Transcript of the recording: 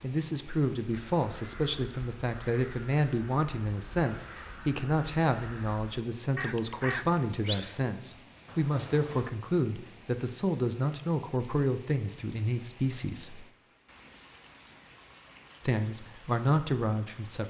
And this is proved to be false, especially from the fact that if a man be wanting in a sense, he cannot have any knowledge of the sensibles corresponding to that sense. We must therefore conclude that the soul does not know corporeal things through innate species. Things are not derived from separate